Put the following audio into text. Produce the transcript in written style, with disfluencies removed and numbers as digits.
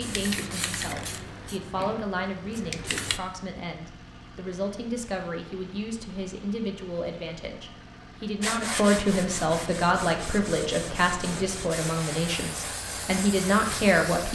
dangerous to himself. He had followed a line of reasoning to its proximate end. The resulting discovery he would use to his individual advantage. He did not accord to himself the godlike privilege of casting discord among the nations, and he did not care what